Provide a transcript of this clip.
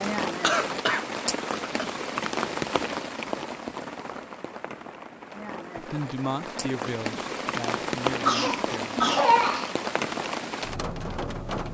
Dumont D'Urville,